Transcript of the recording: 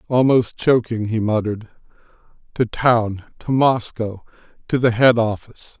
Almost choking, he muttered. To town, to Moscow, to the head office.